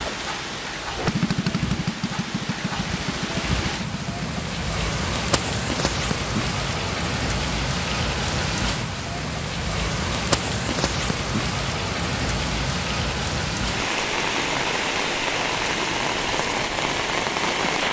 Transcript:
(no speech)